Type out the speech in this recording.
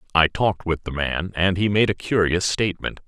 I talked with the man, and he made a curious statement.